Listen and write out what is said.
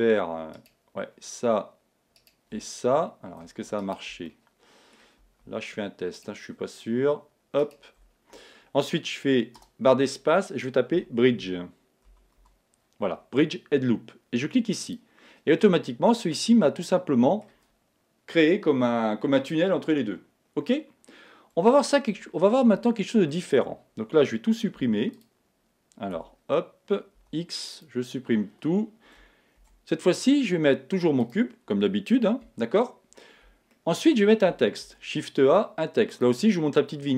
faire ça et ça. Alors, est-ce que ça a marché? Là, je fais un test, hein, je ne suis pas sûr. Hop. Ensuite, je fais barre d'espace et je vais taper bridge. Voilà, bridge head loop. Et je clique ici. Et automatiquement, celui-ci m'a tout simplement créé comme un tunnel entre les deux. OK? On va voir maintenant quelque chose de différent. Donc là, je vais tout supprimer. Alors, hop, X, je supprime tout. Cette fois-ci, je vais mettre toujours mon cube, comme d'habitude, hein, d'accord? Ensuite, je vais mettre un texte. Shift A, un texte. Là aussi, je vous montre la petite vignette.